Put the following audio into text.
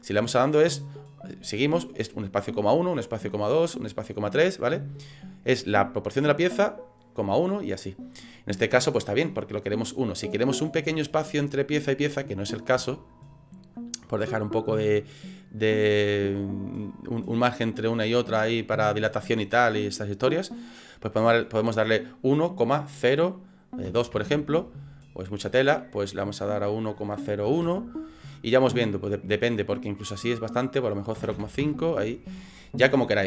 Si le vamos dando seguimos, es un espacio, coma 1, un espacio, coma 2, un espacio, coma 3, ¿vale? Es la proporción de la pieza, coma 1 y así. En este caso pues está bien, porque lo queremos 1. Si queremos un pequeño espacio entre pieza y pieza, que no es el caso, por dejar un poco de un margen entre una y otra ahí para dilatación y tal y estas historias, pues podemos darle 1,02 por ejemplo, pues mucha tela, pues le vamos a dar a 1,01 y ya vamos viendo, pues depende, porque incluso así es bastante, por lo mejor 0,5 ahí, ya como queráis.